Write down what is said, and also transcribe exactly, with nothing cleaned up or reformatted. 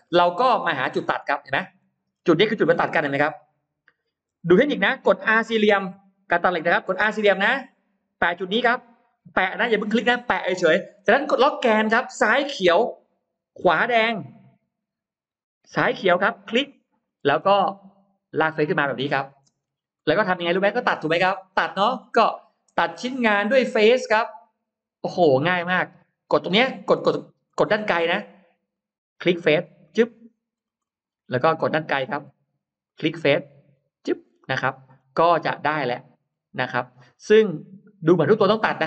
เราก็มาหาจุดตัดครับเห็นไหมจุดนี้คือจุดมาตัดกันเห็นไหมครับดูเทคนิคนะกด R สี่เหลี่ยมการตัดเหล็กนะครับกด R สี่เหลี่ยมนะแปะจุดนี้ครับแปะนะอย่าเพิ่งคลิกนะแปะเฉยๆจากนั้นกดล็อกแกนครับซ้ายเขียวขวาแดงซ้ายเขียวครับคลิกแล้วก็ลากเฟซขึ้นมาแบบนี้ครับแล้วก็ทำยังไงรู้ไหมก็ตัดถูกไหมครับตัดเนาะก็ตัดชิ้นงานด้วยเฟซครับโอ้โหง่ายมากกดตรงนี้กดกดกดด้านไกลนะคลิกเฟซจึ๊บแล้วก็กดด้านไกลครับคลิกเฟซจึ๊บนะครับก็จะได้แล้วนะครับซึ่งดูเหมือนทุกตัวต้องตัดนะ